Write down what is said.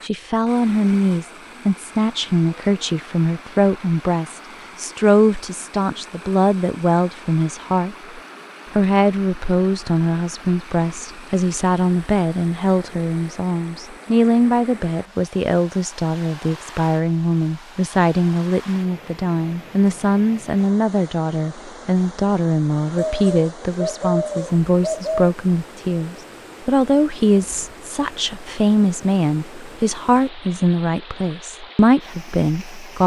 She fell on her knees, and snatching the kerchief from her throat and breast, strove to staunch the blood that welled from his heart. Her head reposed on her husband's breast as he sat on the bed and held her in his arms. Kneeling by the bed was the eldest daughter of the expiring woman, reciting the litany of the dying, and the sons and another daughter and the daughter-in-law repeated the responses in voices broken with tears. But although he is such a famous man, his heart is in the right place. Might have been